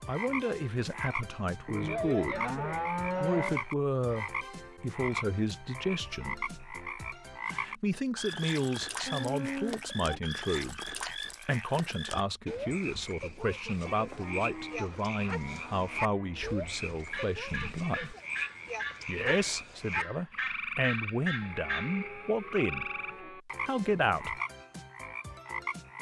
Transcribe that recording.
I wonder if his appetite was good, or if also his digestion. Methinks at meals some odd thoughts might intrude, and conscience ask a curious sort of question about the right divine, how far we should sell flesh and blood. Yes, said the other, and when done, what then? How get out?